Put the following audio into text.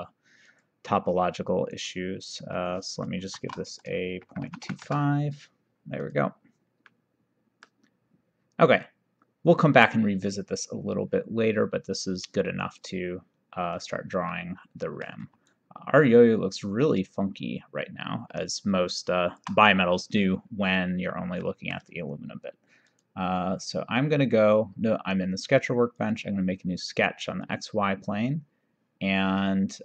topological issues. So let me just give this a 0.25. There we go. Okay, we'll come back and revisit this a little bit later, but this is good enough to start drawing the rim. Our yo-yo looks really funky right now, as most bimetals do when you're only looking at the aluminum bit. So I'm going to go, no, I'm in the Sketcher workbench. I'm going to make a new sketch on the XY plane, and